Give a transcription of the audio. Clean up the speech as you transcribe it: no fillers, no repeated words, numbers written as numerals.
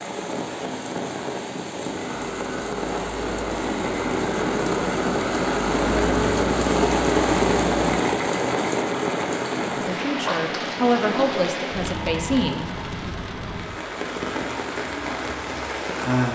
The future, however hopeless the present may seem,